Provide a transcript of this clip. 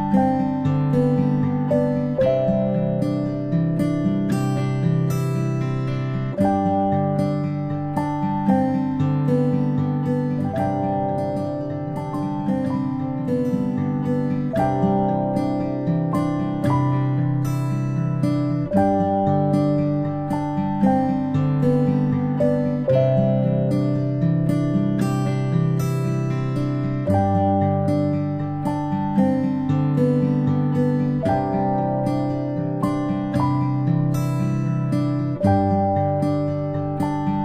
(no speech)